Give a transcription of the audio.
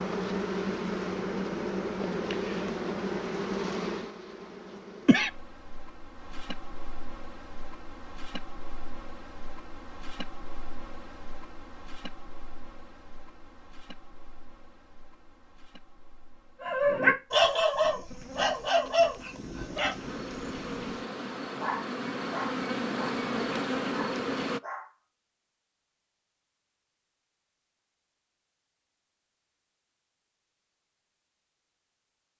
(no speech)